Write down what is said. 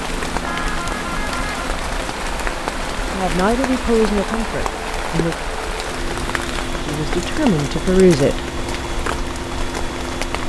have neither repose nor comfort, and he was determined to peruse it.